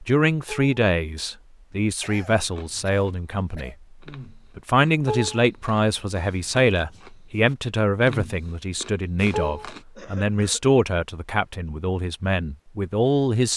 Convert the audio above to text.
During 3 days, these 3 vessels sailed in company, but finding that his late prize was a heavy sailer, he emptied her of everything that he stood in need of, and then restored her to the captain with all his men, with all his